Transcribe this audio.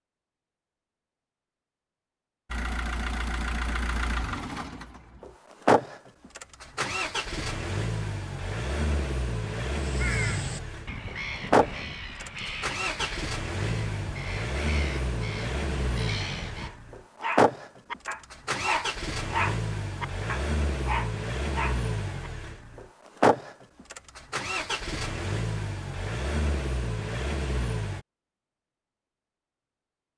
(no speech)